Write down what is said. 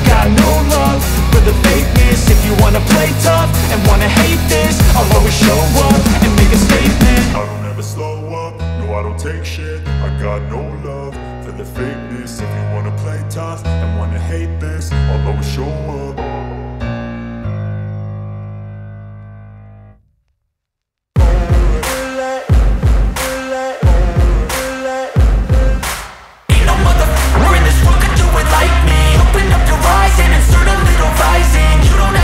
Got no love for the fakeness. If you wanna play tough and wanna hate this, I'll always show up and make a statement. I don't ever slow up, no I don't take shit. I got no love for the fakeness. If you wanna play tough and wanna hate this, I'll always show up.